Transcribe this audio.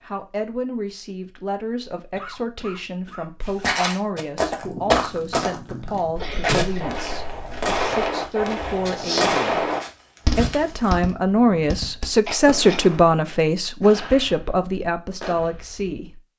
how Edwin received letters of exhortation from Pope Honorius, who also sent the pall to Gallienus, 634 AD. At that time Honorius, successor to Boniface, was bishop of the Apostolic See.